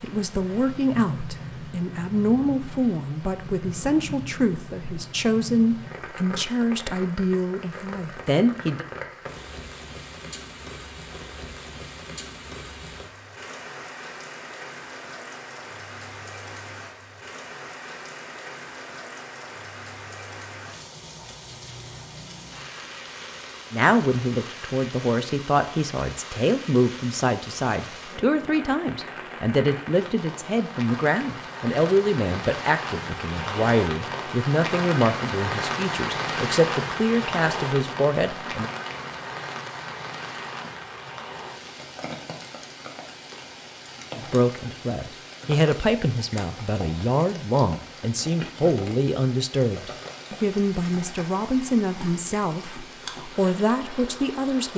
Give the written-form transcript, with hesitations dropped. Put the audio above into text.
It was the working out in abnormal form, but with essential truth, of his chosen and cherished ideal of life. Then he... Now when he looked toward the horse, he thought he saw its tail move from side to side 2 or 3 times, and that it lifted its head from the ground. An elderly man, but active looking and wiry, with nothing remarkable in his features, except the clear cast of his forehead and broke and fled. He had a pipe in his mouth about a yard long, and seemed wholly undisturbed. Given by Mr. Robinson of himself, or that which the others